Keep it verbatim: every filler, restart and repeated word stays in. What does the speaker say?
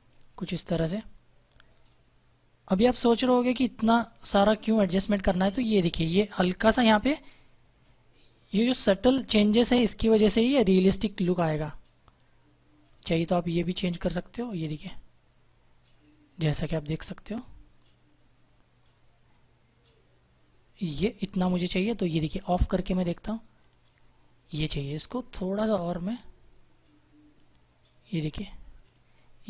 कुछ इस तरह से। अभी आप सोच रहे होगे कि इतना सारा क्यों एडजस्टमेंट करना है, तो ये देखिए ये हल्का सा यहाँ पे ये जो सटल चेंजेस है इसकी वजह से ये रियलिस्टिक लुक आएगा। चाहिए तो आप ये भी चेंज कर सकते हो, ये देखिए जैसा कि आप देख सकते हो ये इतना मुझे चाहिए। तो ये देखिए ऑफ करके मैं देखता हूँ, ये चाहिए, इसको थोड़ा सा और मैं ये देखिए